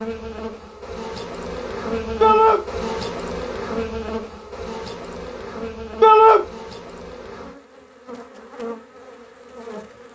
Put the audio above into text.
Philip! Philip!